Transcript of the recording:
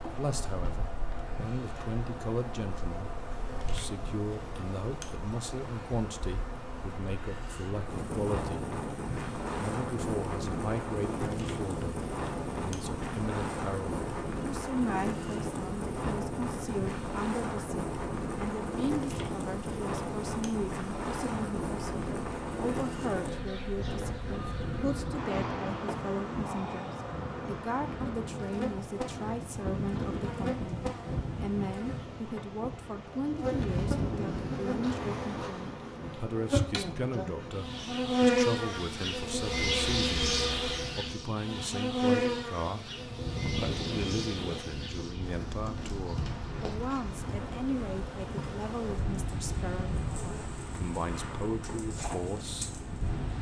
Last, however, a panel of 20 coloured gentlemen was secured in the hope that muscle and quantity would make up for lack of quality. Never before has a high-grade round photo been so imminent peril. Person ran for a son who was concealed under the sea, and at being discovered he was for some reason, possibly because he had overheard the beauty secret, put to death by his fellow passengers. The guard of the train was a tried servant of the company, a man who had worked for 22 years without a blemish or complaint. Paderewski's piano doctor had travelled with him for several seasons, occupying the same private car and practically living with him during the entire tour. For once, at any rate, I could level with Mr. Sparrow. Combines poetry with force,